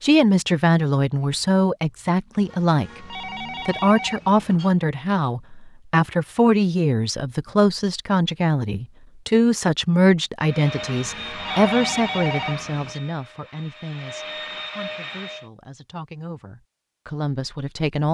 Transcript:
She and Mr. van der Luyden were so exactly alike that Archer often wondered how, after 40 years of the closest conjugality, two such merged identities ever separated themselves enough for anything as controversial as a talking over. Columbus would have taken all